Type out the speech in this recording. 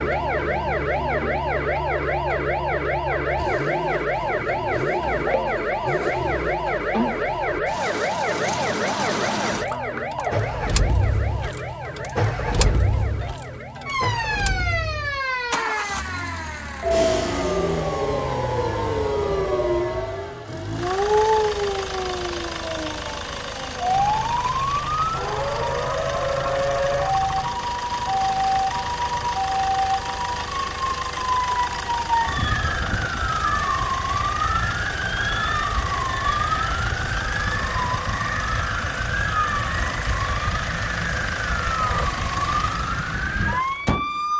(no speech)